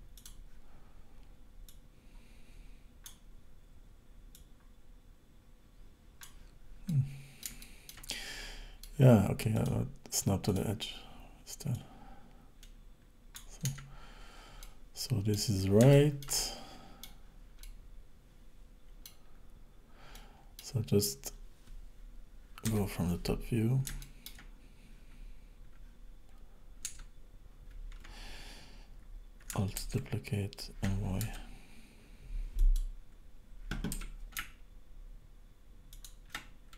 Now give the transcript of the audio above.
Yeah, okay, snap to the edge instead. So this is right. So just go from the top view. Alt duplicate envoy.